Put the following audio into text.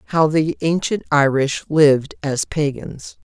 How the Ancient Irish Lived as Pagans.